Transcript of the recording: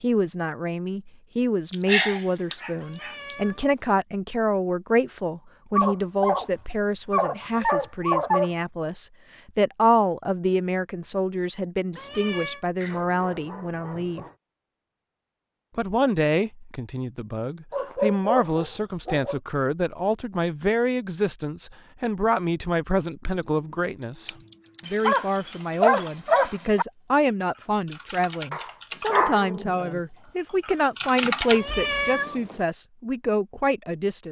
He was not Raimi, he was Major Witherspoon. And Kennicott and Carol were grateful when he divulged that Paris wasn't half as pretty as Minneapolis, that all of the American soldiers had been distinguished by their morality when on leave. "But one day," continued the Bug, "a marvelous circumstance occurred that altered my very existence and brought me to my present pinnacle of greatness." "Very far from my old one, because I am not fond of traveling. Sometimes, however, if we cannot find a place that just suits us, we go quite a distance."